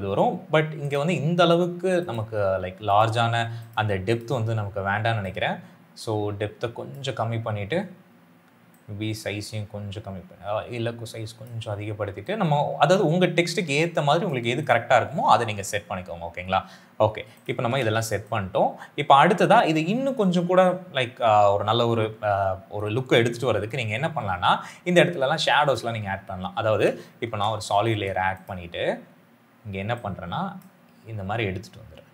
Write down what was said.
வரும். பட் இங்கே வந்து இந்த அளவுக்கு நமக்கு லைக் லார்ஜான அந்த டெப்த் வந்து நமக்கு வேண்டாம்னு நினைக்கிறேன். ஸோ டெப்த்தை கொஞ்சம் கம்மி பண்ணிவிட்டு சைஸையும் கொஞ்சம் கம்மி பண்ணி இலக்கு சைஸ் கொஞ்சம் அதிகப்படுத்திட்டு நம்ம அதாவது உங்கள் டெக்ஸ்ட்டுக்கு ஏற்ற மாதிரி உங்களுக்கு எது கரெக்டாக இருக்குமோ அதை நீங்கள் செட் பண்ணிக்கோங்க. ஓகேங்களா? ஓகே, இப்போ நம்ம இதெல்லாம் செட் பண்ணிட்டோம். இப்போ அடுத்ததாக இது இன்னும் கொஞ்சம் கூட லைக் ஒரு நல்ல ஒரு லுக்கை எடுத்துகிட்டு வரதுக்கு நீங்கள் என்ன பண்ணலான்னா இந்த இடத்துலலாம் ஷேடோஸ்லாம் நீங்கள் ஆட் பண்ணலாம். அதாவது இப்போ நான் ஒரு சாலிட் லேயர் ஆட் பண்ணிவிட்டு இங்கே என்ன பண்ணுறேன்னா இந்த மாதிரி எடுத்துகிட்டு வந்துடுறேன்.